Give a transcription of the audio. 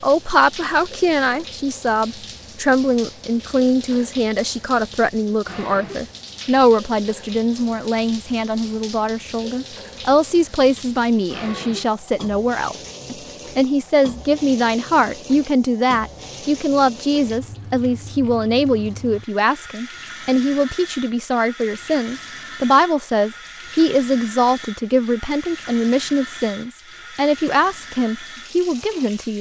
"Oh, Papa, how can I?" she sobbed, trembling and clinging to his hand as she caught a threatening look from Arthur. "No," replied Mr. Dinsmore, laying his hand on his little daughter's shoulder. "Elsie's place is by me, and she shall sit nowhere else. And he says, 'Give me thine heart.' You can do that. You can love Jesus, at least he will enable you to if you ask him, and he will teach you to be sorry for your sins. The Bible says, 'He is exalted to give repentance and remission of sins,' and if you ask him, he will give them to you.